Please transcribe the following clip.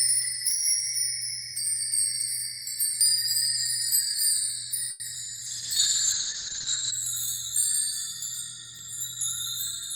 (no speech)